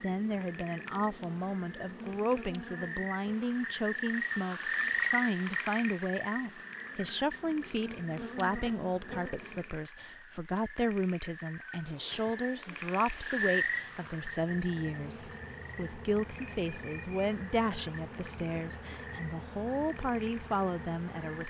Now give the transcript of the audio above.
Then there had been an awful moment of groping through the blinding, choking smoke, trying to find a way out. His shuffling feet in their flapping old carpet slippers forgot their rheumatism, and his shoulders dropped the weight of their 70 years. With guilty faces went dashing up the stairs, and the whole party followed them at a